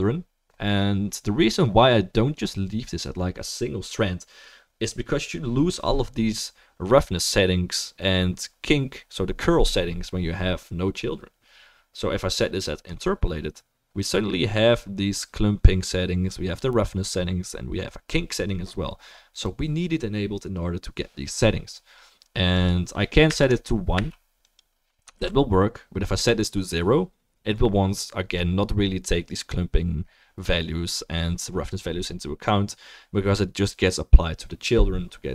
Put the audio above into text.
And the reason why I don't just leave this at like a single strand is because you lose all of these roughness settings and kink, so the curl settings, when you have no children. So if I set this as interpolated, we suddenly have these clumping settings, we have the roughness settings, and we have a kink setting as well. So we need it enabled in order to get these settings. And I can set it to 1. That will work, but if I set this to 0, it will once again not really take these clumping values and roughness values into account, because it just gets applied to the children to get